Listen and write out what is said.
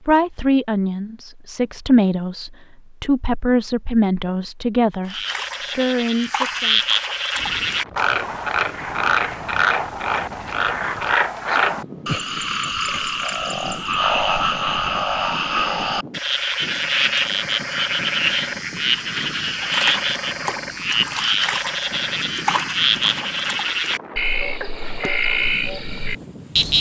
Fry 3 onions, 6 tomatoes, 2 peppers or pimentos together. Stir in 6 eggs.